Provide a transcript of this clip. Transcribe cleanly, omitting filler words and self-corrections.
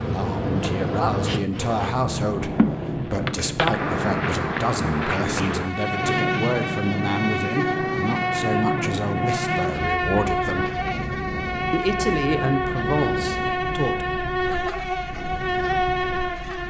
Armed, he aroused the entire household. But despite the fact that a dozen persons endeavoured to get word from the man within, not so much as a whisper rewarded them. In Italy and Provence taught